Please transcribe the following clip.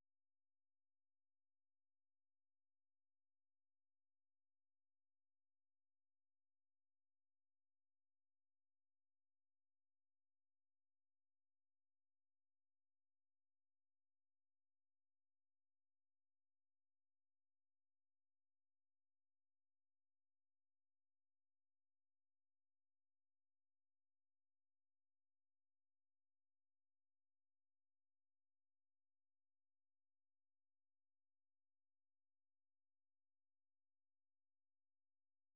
(no speech)